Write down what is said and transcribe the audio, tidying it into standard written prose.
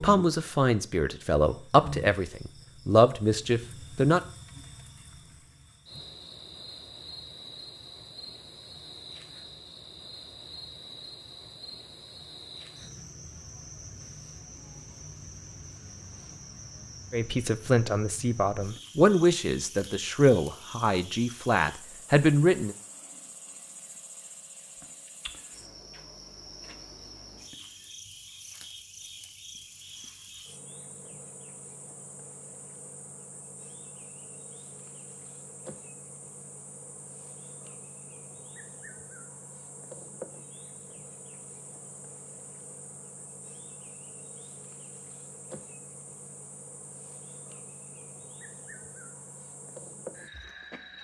Tom was a fine-spirited fellow, up to everything, loved mischief, though not... a piece of flint on the sea bottom. One wishes that the shrill, high G-flat had been written.